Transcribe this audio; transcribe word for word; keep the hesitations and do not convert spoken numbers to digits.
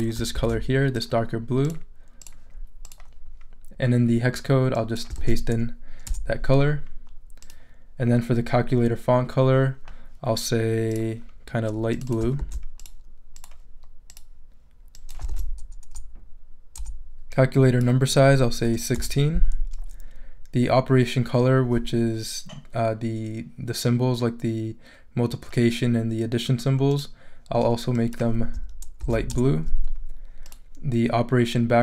Use this color here, this darker blue. And in the hex code, I'll just paste in that color. And then for the calculator font color, I'll say kind of light blue. Calculator number size, I'll say sixteen. The operation color, which is uh, the, the symbols like the multiplication and the addition symbols, I'll also make them light blue. The operation background